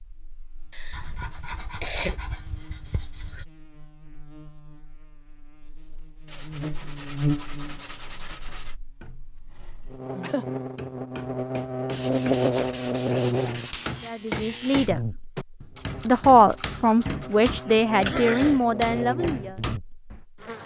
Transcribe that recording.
The disease leader, the hall from which they had during more than 11 years.